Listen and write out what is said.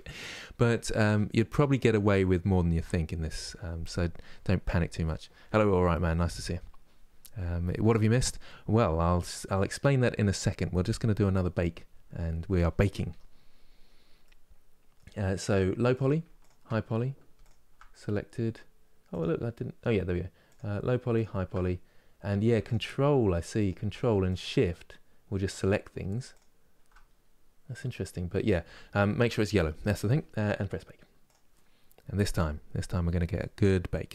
But you'd probably get away with more than you think in this, so don't panic too much. Hello, all right, man. Nice to see you. What have you missed? Well, I'll explain that in a second. We're just going to do another bake, and we are baking. So low poly, high poly, selected. Oh look, I didn't. Oh yeah, there we go. Low poly, high poly, and yeah, control. I see control and shift will just select things. That's interesting, but yeah, make sure it's yellow. That's the thing, and press bake. And this time we're going to get a good bake.